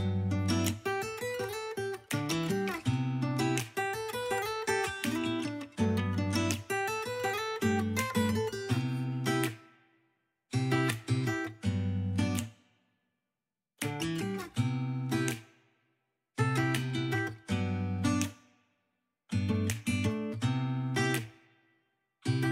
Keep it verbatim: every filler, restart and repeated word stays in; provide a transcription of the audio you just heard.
(no speech)